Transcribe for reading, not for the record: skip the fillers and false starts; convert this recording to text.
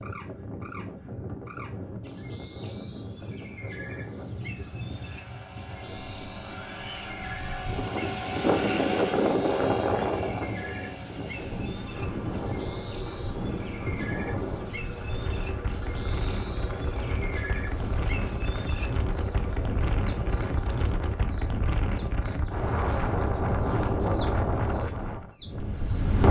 (no speech)